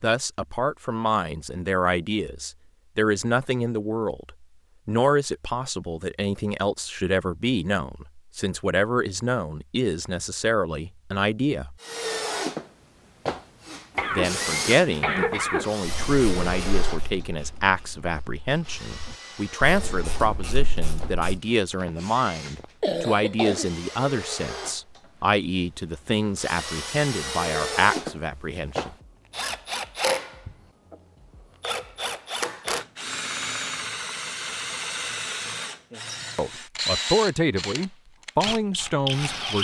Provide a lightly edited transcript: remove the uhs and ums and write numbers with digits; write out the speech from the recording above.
Thus, apart from minds and their ideas, there is nothing in the world, nor is it possible that anything else should ever be known, since whatever is known is necessarily an idea. Then, forgetting that this was only true when ideas were taken as acts of apprehension, we transfer the proposition that ideas are in the mind to ideas in the other sense, i.e., to the things apprehended by our acts of apprehension. Authoritatively, falling stones were